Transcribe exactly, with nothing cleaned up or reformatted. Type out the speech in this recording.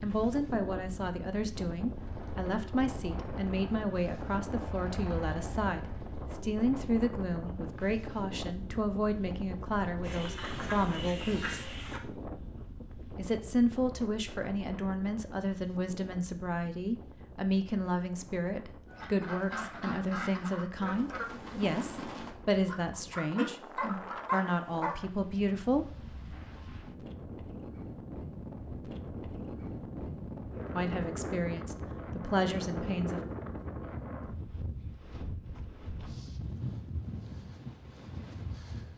Emboldened by what I saw the others doing, I left my seat and made my way across the floor to Yoletta's side, stealing through the gloom with great caution to avoid making a clatter with those abominable boots. Is it sinful to wish for any adornments other than wisdom and sobriety, a meek and loving spirit, good works, and other things of the kind? Yes, but is that strange? Are not all people beautiful? Might have experienced the pleasures and pains of